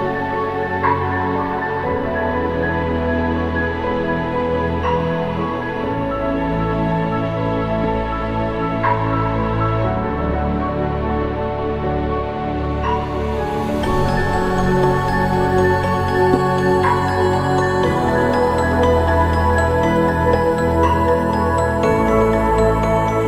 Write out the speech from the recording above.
(no speech)